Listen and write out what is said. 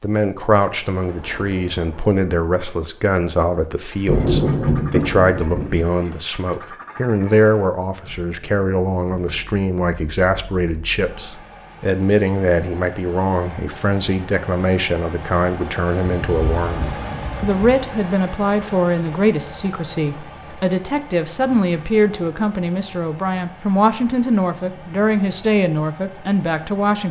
The men crouched among the trees and pointed their restless guns out at the fields. They tried to look beyond the smoke. Here and there were officers carried along on the stream like exasperated chips. Admitting that he might be wrong, a frenzied declamation of the kind would turn him into a worm. The writ had been applied for in the greatest secrecy. A detective suddenly appeared to accompany Mr. O'Brien from Washington to Norfolk during his stay in Norfolk and back to Washington.